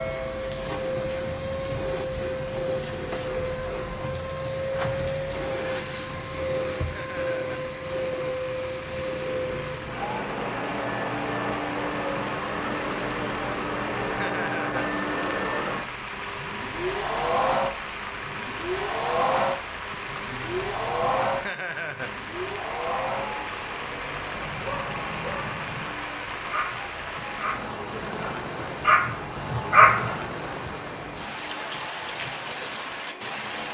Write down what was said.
(no speech)